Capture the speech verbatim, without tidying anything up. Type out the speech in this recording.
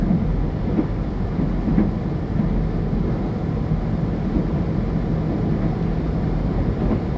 (no speech)